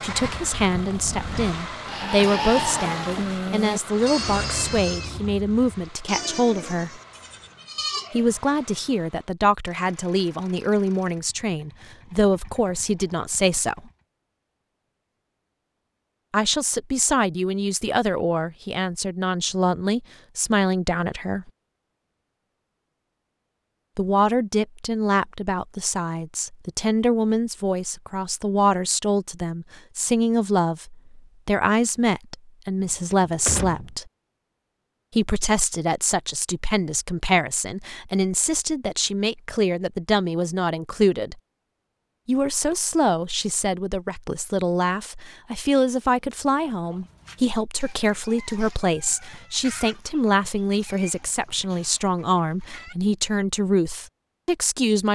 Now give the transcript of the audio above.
She took his hand and stepped in. They were both standing, and as the little bark swayed, he made a movement to catch hold of her. He was glad to hear that the doctor had to leave on the early morning's train, though of course he did not say so. "I shall sit beside you and use the other oar," he answered nonchalantly, smiling down at her. The water dipped and lapped about the sides. The tender woman's voice across the water stole to them, singing of love. Their eyes met, and Mrs. Levis slept. He protested at such a stupendous comparison, and insisted that she make clear that the dummy was not included. "You are so slow," she said with a reckless little laugh. "I feel as if I could fly home." He helped her carefully to her place. She thanked him laughingly for his exceptionally strong arm, and he turned to Ruth. "Excuse my